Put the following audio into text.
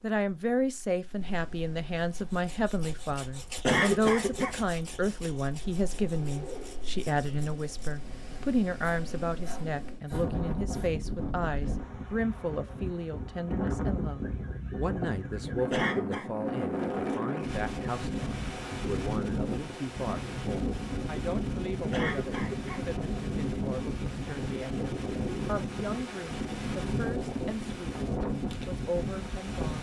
that I am very safe and happy in the hands of my Heavenly Father, and those of the kind earthly one He has given me," she added in a whisper, putting her arms about his neck and looking in his face with eyes brimful of filial tenderness and love. One night this wolf happened to fall in with a fine fat housekeeper who had wandered a little too far from home. "I don't believe a word of it," said Mr. Dinsmore, looking sternly at him. Our young dream, the first and sweetest, was over and gone.